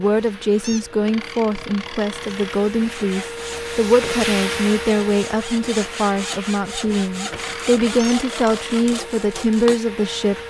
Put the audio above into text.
Word of Jason's going forth in quest of the Golden Fleece, the woodcutters made their way up into the forest of Mount Pelion. They began to fell trees for the timbers of the ship